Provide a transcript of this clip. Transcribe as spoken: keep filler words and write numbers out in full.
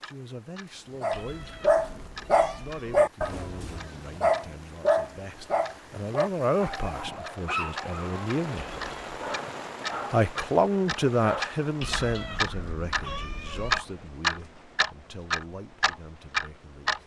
He was a very slow boy, not able to do more than nine or ten knots at best, and another hour passed before she was anywhere near me. I clung to that heaven-sent bit of wreckage, exhausted and weary, until the light began to beckon me with